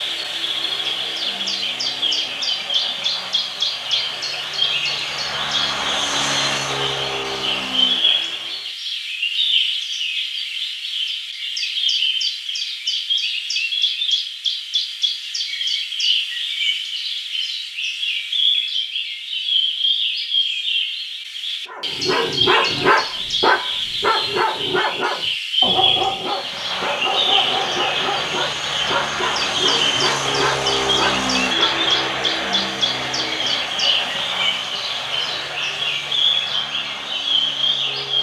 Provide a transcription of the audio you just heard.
(no speech)